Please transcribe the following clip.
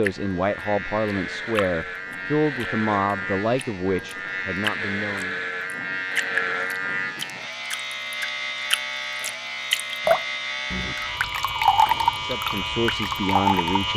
in Whitehall Parliament Square, filled with a mob the like of which had not been known. Except from sources beyond the reach